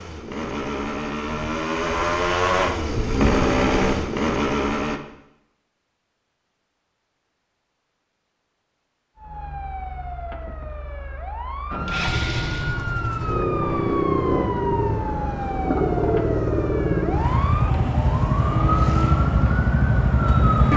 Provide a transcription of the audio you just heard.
(no speech)